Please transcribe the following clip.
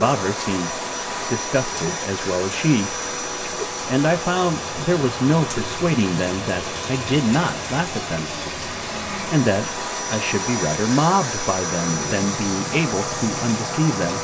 Barbara seemed disgusted as well as she, and I found there was no persuading them that I did not laugh at them, and that I should be rather mobbed by them than being able to undeceive them.